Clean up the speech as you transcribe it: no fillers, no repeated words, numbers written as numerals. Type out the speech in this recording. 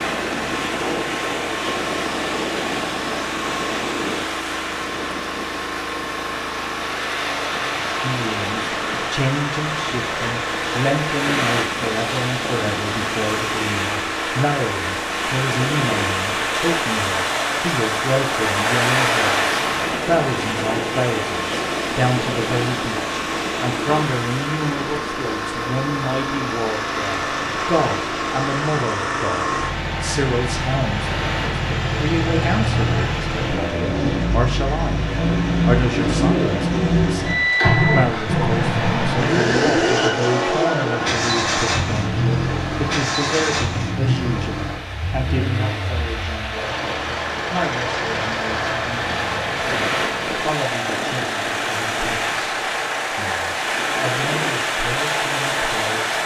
Changing, shifting, lengthening out forever and forever before the dreamer, narrowing, closing in on him, opening up, fields welcome yellow heads, thousands on thousands, down to the very beach, and from their innumerable throats one mighty war cry, God and the Mother of God. Cyril's hands will you make answer to this, or shall I? Or does your silence consent? Marius closed hands and walked to the very corner of the reach of the which is deserted as usual, and did not courage and water. Marius was following the king and the prince.